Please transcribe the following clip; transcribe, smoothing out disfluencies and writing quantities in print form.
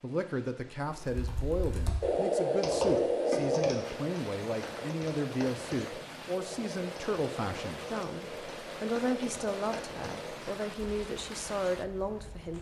The liquor that the calf's head is boiled in makes a good soup, seasoned in a plain way like any other veal soup, or seasoned turtle fashion. Dumb. And although he still loved her, although he knew that she sorrowed and longed for him